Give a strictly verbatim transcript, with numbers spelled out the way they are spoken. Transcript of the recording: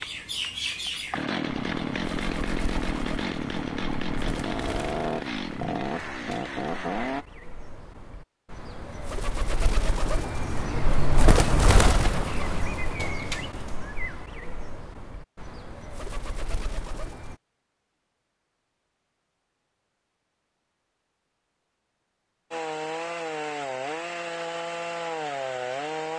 (no speech)